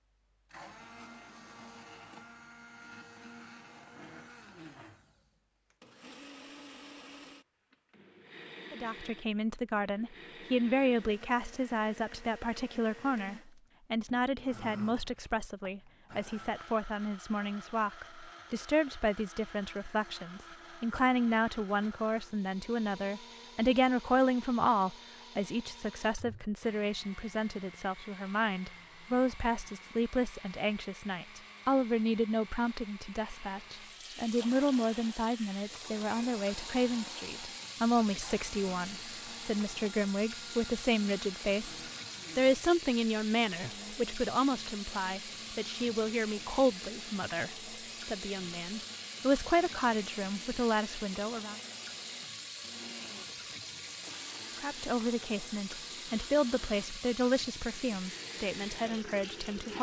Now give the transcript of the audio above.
The doctor came into the garden. He invariably cast his eyes up to that particular corner, and nodded his head most expressively as he set forth on his morning's walk, disturbed by these different reflections, inclining now to one course and then to another, and again recoiling from all, as each successive consideration presented itself to her mind. Rose passed a sleepless and anxious night. Oliver needed no prompting to despatch, and in little more than 5 minutes they were on their way to Craven Street. "I'm only 61," said Mr. Grimwig, with the same rigid face. "There is something in your manner which would almost imply that she will hear me coldly, mother," said the young man. It was quite a cottage room, with a lattice window around. Crept over the casement and filled the place with their delicious perfume. Statement had encouraged him to